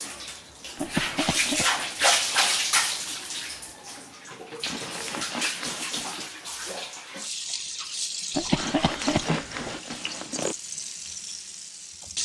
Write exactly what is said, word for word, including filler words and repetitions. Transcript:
(no speech)